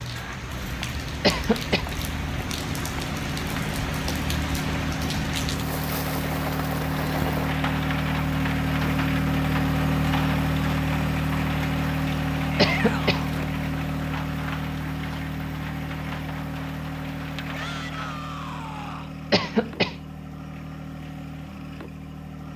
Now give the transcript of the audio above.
(no speech)